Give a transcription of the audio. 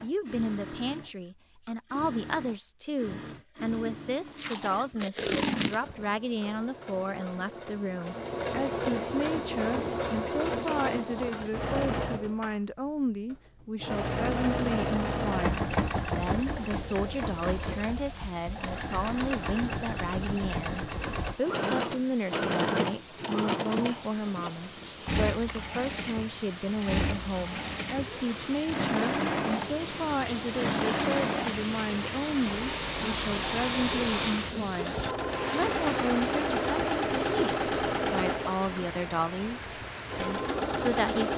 You've been in the pantry, and all the others, too." And with this the doll's mistress dropped Raggedy Ann on the floor and left the room. As is nature, in so far as it is referred to the mind only, we shall presently inquire. Then the soldier dolly turned his head and solemnly winked at Raggedy Ann. Boots slept in the nursery that night and was lonely for her Mamma, for it was the first time she had been away from home. As is nature, in so far as it is referred to the mind only, we shall presently inquire. "Let's all go in search of something to eat!" cried all the other dollies. So that he